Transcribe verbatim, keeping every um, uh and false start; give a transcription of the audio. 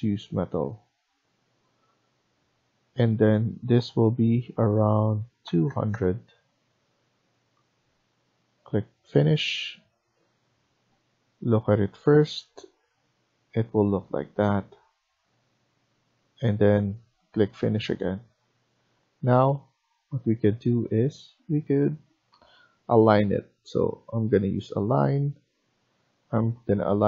use metal. And then this will be around two hundred. Click finish. Look at it first. It will look like that. And then click finish again. Now what we could do is we could align it. So I'm gonna use align. I'm gonna align